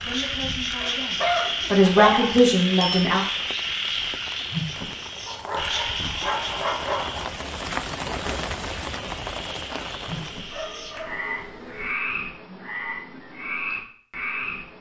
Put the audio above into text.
But his rapid vision left him out.